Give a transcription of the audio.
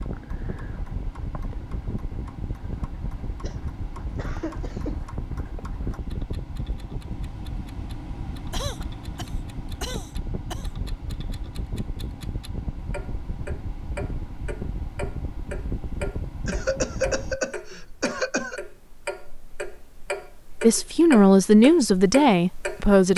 This funeral is the news of the day. Suppose it